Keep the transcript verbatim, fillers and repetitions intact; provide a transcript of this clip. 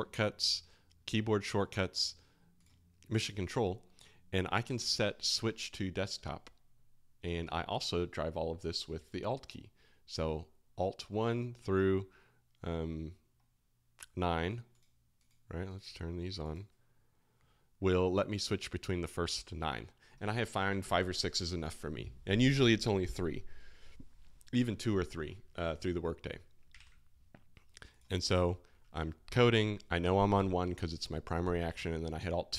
shortcuts, keyboard shortcuts, mission control, and I can set switch to desktop. And I also drive all of this with the Alt key. So Alt one through um, nine, right? Let's turn these on. Will let me switch between the first nine. And I have found five or six is enough for me. And usually it's only three, even two or three uh, through the workday. And so I'm coding. I know I'm on one because it's my primary action, and then I hit Alt